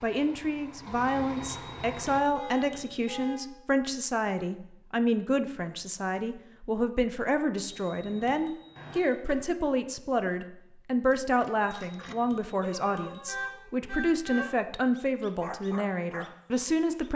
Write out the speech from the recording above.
By intrigues, violence, exile, and executions, French society, I mean good French society, will have been forever destroyed, and then—" Here Prince Hippolyte spluttered, and burst out laughing long before his audience, which produced an effect unfavourable to the narrator. But as soon as the